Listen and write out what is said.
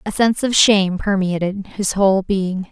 A sense of shame permeated his whole being.